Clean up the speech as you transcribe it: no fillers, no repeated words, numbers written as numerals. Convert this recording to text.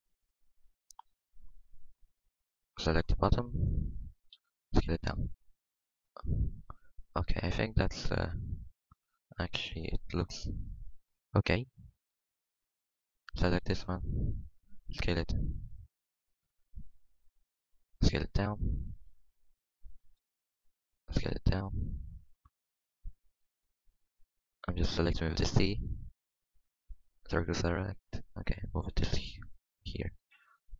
Select the bottom, scale it down. Okay, I think that's actually it looks okay. Select this one, scale it down, scale it down. I'm just selecting with the C, circle select. Okay, move it to here.